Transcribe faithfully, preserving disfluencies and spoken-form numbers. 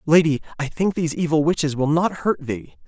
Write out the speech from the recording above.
Lady, I think these evil witches will not hurt thee.